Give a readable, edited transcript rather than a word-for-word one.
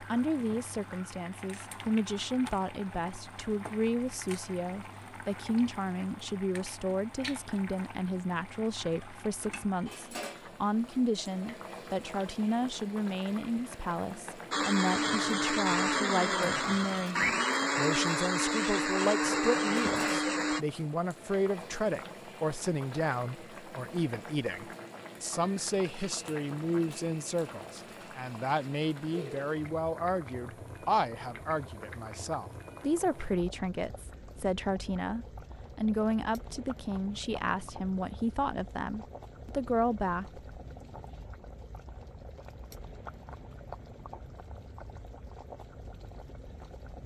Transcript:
Under these circumstances, the magician thought it best to agree with Soussio that King Charming should be restored to his kingdom and his natural shape for 6 months, on condition that Troutina should remain in his palace, and that he should try to like her and marry her. Notions and scruples were like split needles, making one afraid of treading, or sitting down, or even eating. Some say history moves in circles, and that may be very well argued. I have argued it myself. These are pretty trinkets, said Troutina, and going up to the king, she asked him what he thought of them. The girl backed.